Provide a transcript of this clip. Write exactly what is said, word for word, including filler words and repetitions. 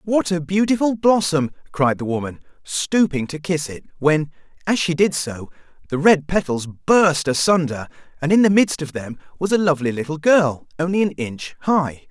"What a beautiful blossom!" cried the woman, stooping to kiss it, when, as she did so, the red petals burst asunder, and in the midst of them was a lovely little girl, only an inch high.